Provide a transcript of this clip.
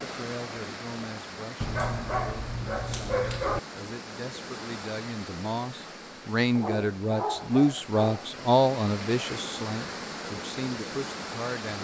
trails that Gomez brushed along the road from the sun as it desperately dug into moss, rain gutted ruts, loose rocks, all on a vicious slant which seemed to push the car down